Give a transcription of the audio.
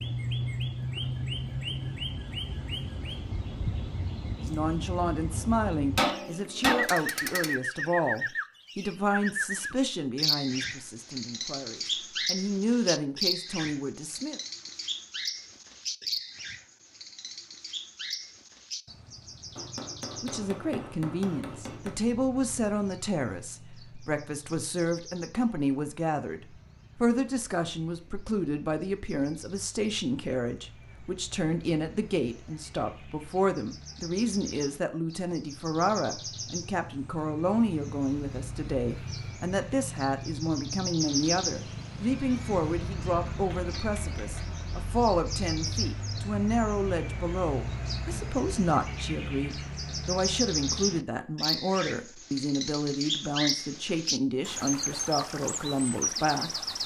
Nonchalant and smiling, as if she were out the earliest of all. He divined suspicion behind these persistent inquiries, and he knew that in case Tony were dismissed, which is a great convenience. The table was set on the terrace, breakfast was served, and the company was gathered. Further discussion was precluded by the appearance of a station carriage, which turned in at the gate and stopped before them. The reason is that Lieutenant de Ferrara and Captain Coroloni are going with us today, and that this hat is more becoming than the other. Leaping forward, he dropped over the precipice, a fall of 10 feet, to a narrow ledge below. I suppose not, she agreed, though I should have included that in my order. His inability to balance the chafing dish on Cristoforo Colombo's back